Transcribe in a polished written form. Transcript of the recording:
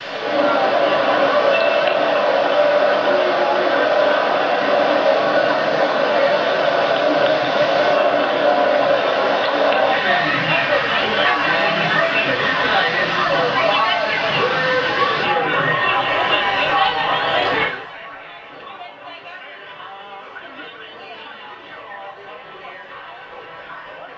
(no speech)